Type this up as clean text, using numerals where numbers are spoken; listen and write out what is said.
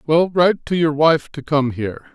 Well, write to your wife to come here.